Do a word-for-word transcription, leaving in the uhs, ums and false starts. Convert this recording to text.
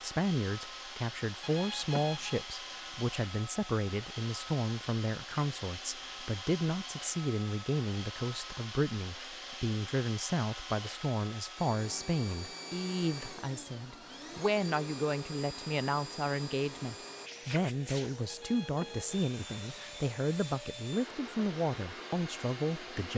Spaniards captured four small ships which had been separated in the storm from their consorts, but did not succeed in regaining the coast of Brittany, being driven south by the storm as far as Spain. "Eve," I said, "when are you going to let me announce our engagement?" Then, though it was too dark to see anything, they heard the bucket lifted from the water. Long struggle, the